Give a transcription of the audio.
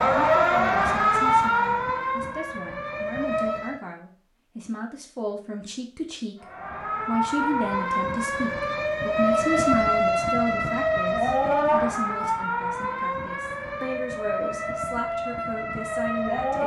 Who's this one? Marmaduke Argyle. His mouth is full from cheek to cheek. Why should he then attempt to speak? It makes me smile, but still the fact is, it is a most unpleasant practice. Flanders rose, slapped her coat this side and that